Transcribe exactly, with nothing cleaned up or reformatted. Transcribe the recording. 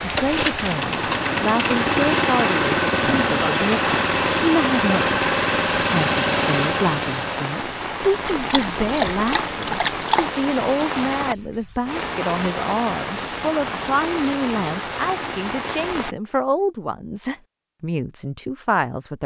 Slave returned, laughing so heartily that Peter couldn't help it. "Not much," answered the Slave, laughing still. "This is the very nicest, to see an old man with a basket on his arm, full of fine new lamps, asking to change them for old ones." Mutes in two files with